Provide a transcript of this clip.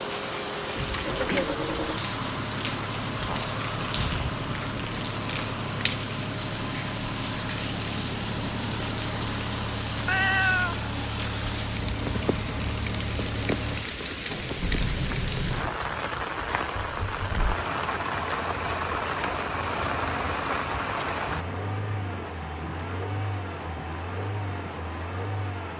(no speech)